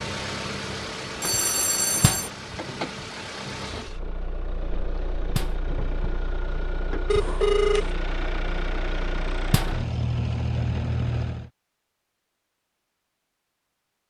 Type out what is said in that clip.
(no speech)